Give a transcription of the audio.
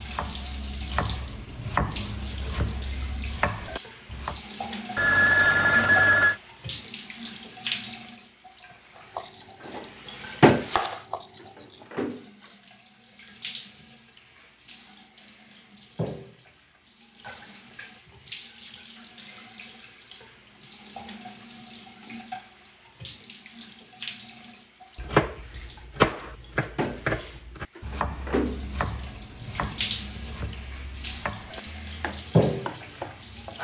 (no speech)